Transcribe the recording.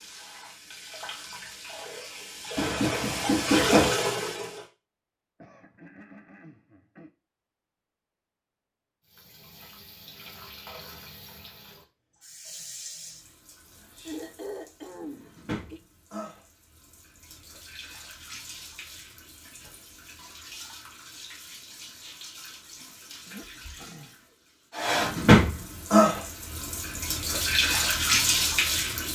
(no speech)